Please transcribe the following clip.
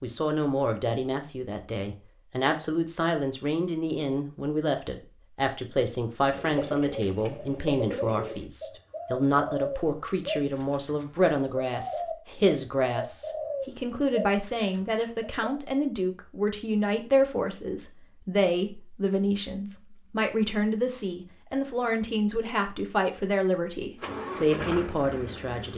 We saw no more of Daddy Matthew that day, and absolute silence reigned in the inn when we left it, after placing 5 francs on the table in payment for our feast. He'll not let a poor creature eat a morsel of bread on the grass. His grass. He concluded by saying that if the Count and the Duke were to unite their forces, they, the Venetians, might return to the sea, and the Florentines would have to fight for their liberty. Played any part in this tragedy.